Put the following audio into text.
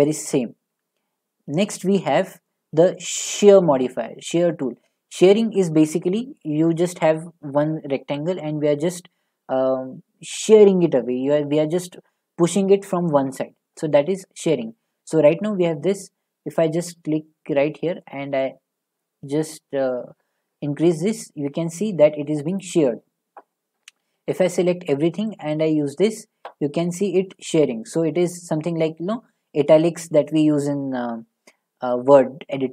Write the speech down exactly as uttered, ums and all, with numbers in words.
very same. Next we have the shear modifier, shear tool. Shearing is basically you just have one rectangle and we are just um, shearing it away. You are, we are just pushing it from one side. So that is shearing. So right now we have this. If I just click right here and I just uh, increase this, you can see that it is being sheared. If I select everything and I use this, you can see it shearing. So it is something like, you know, italics that we use in uh, uh, Word editor.